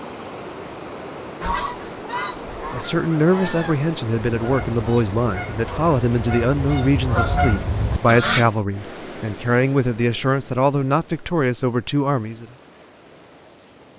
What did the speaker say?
A certain nervous apprehension had been at work in the boy's mind, and it followed him into the unknown regions of sleep, surrounded by its cavalry, and carrying with it the assurance that although not victorious over two armies